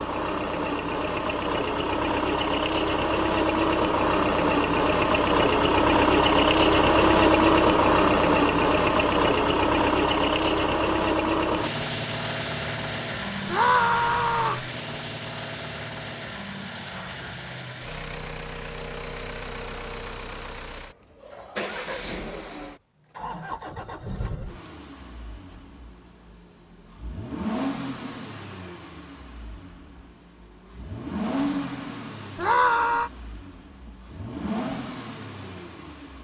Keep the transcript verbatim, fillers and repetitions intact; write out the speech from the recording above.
(no speech)